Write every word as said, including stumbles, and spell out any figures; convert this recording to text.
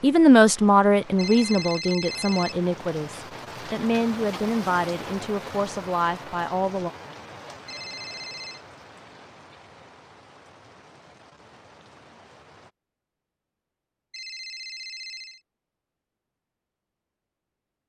Even the most moderate and reasonable deemed it somewhat iniquitous that men who had been invited into a course of life by all the law